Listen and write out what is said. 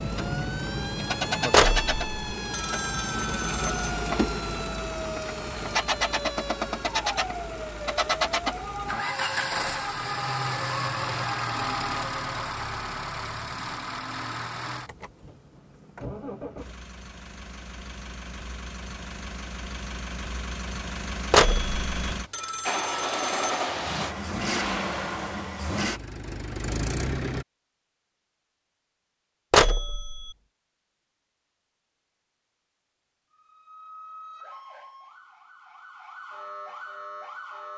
(no speech)